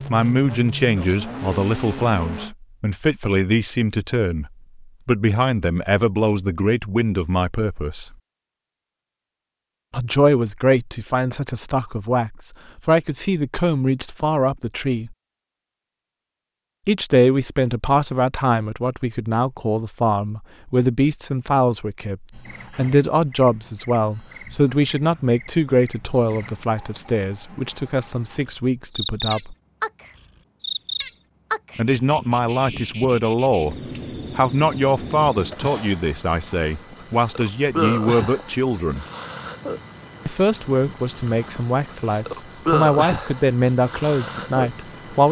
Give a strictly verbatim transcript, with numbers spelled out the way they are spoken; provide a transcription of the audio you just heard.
My moods and changes are the little clouds, and fitfully these seem to turn, but behind them ever blows the great wind of my purpose. Our joy was great to find such a stock of wax, for I could see the comb reached far up the tree. Each day we spent a part of our time at what we could now call the farm, where the beasts and fowls were kept, and did odd jobs as well, so that we should not make too great a toil of the flight of stairs, which took us some six weeks to put up. And is not my lightest word a law? Have not your fathers taught you this, I say, whilst as yet ye were but children? The first work was to make some wax lights, for my wife could then mend our clothes at night.